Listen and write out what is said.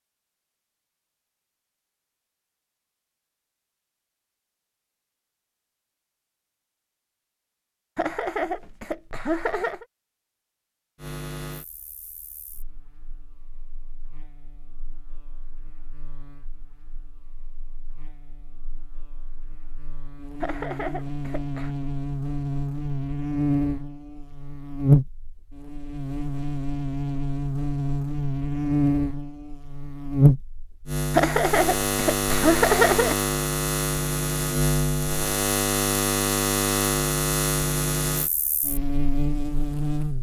(no speech)